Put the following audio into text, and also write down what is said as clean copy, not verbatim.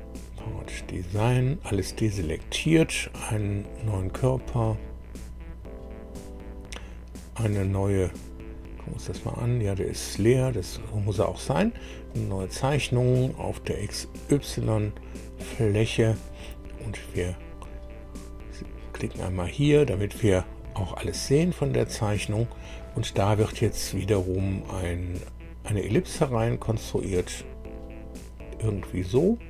Design, alles deselektiert, einen neuen Körper, eine neue, gucken wir uns das mal an, ja, der ist leer, das muss er auch sein, eine neue Zeichnung auf der XY-Fläche und wir klicken einmal hier, damit wir auch alles sehen von der Zeichnung und da wird jetzt wiederum eine Ellipse rein konstruiert, irgendwie so.